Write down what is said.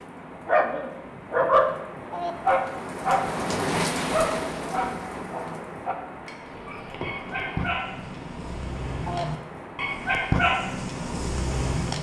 (no speech)